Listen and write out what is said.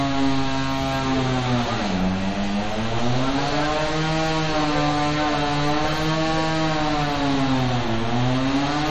(no speech)